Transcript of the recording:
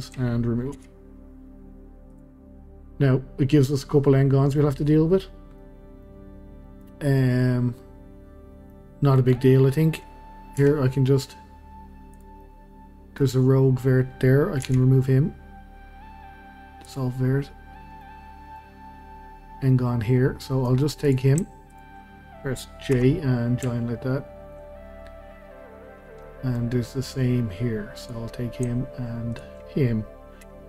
and remove. Now, it gives us a couple Engons we'll have to deal with. Not a big deal, I think. Here, I can just... There's a rogue Vert there. I can remove him. Dissolve Vert. Engon here. So I'll just take him. Press J and join like that. And there's the same here. So I'll take him and him.